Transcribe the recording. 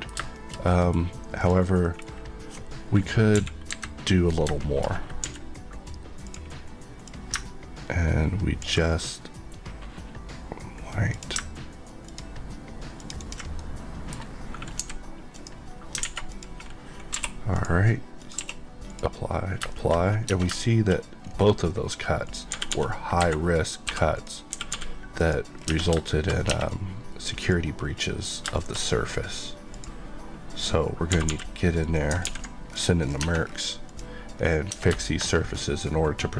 However, we could do a little more. And we just might alright, apply, and we see that both of those cuts were high risk cuts that resulted in security breaches of the surface. So we're going to need to get in there, send in the mercs, and fix these surfaces in order to